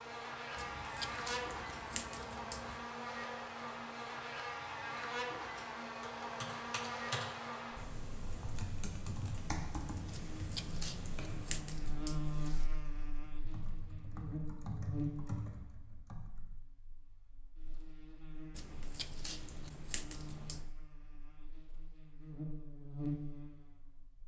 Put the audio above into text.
(no speech)